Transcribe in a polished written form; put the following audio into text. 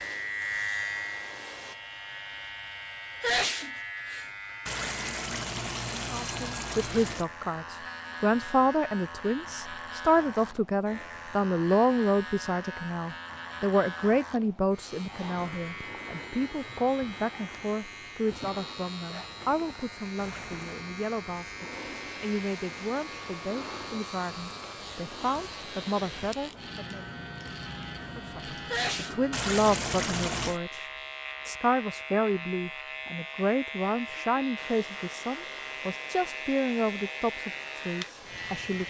With his dog cart. Grandfather and the twins started off together down the long road beside the canal. There were a great many boats in the canal here, and people calling back and forth to each other from them. I will put some lunch for you in the yellow basket, and you may dig worms for bait in the garden. They found that Mother Vedder had made for supper. The twins loved buttermilk porridge. The sky was very blue, and the great round shining face of the sun was just peering over the tops of the trees as she looked